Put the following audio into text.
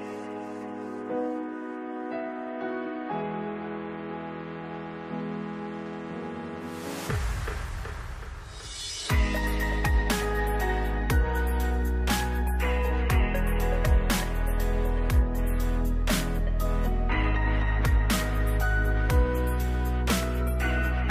(no speech)